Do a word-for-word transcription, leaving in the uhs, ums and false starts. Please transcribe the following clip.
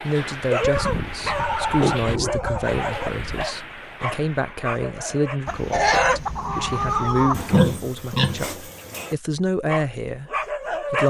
noted their adjustments, scrutinised the conveying apparatus, and came back carrying a cylindrical object which he had removed from an automatic chuck. If there's no air here, he'd